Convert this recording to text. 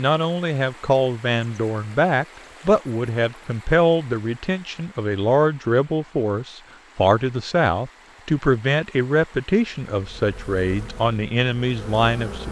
not only have called Van Dorn back, but would have compelled the retention of a large rebel force far to the south to prevent a repetition of such raids on the enemy's line of